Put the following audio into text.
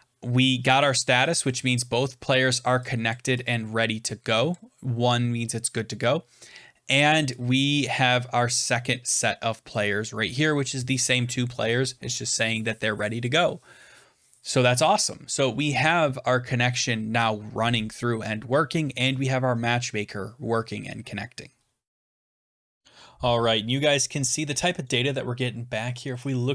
We got our status, which means both players are connected and ready to go. One means it's good to go. And we have our second set of players right here, which is the same 2 players. It's just saying that they're ready to go. So that's awesome. So we have our connection now running through and working, and we have our matchmaker working and connecting. All right, you guys can see the type of data that we're getting back here. If we look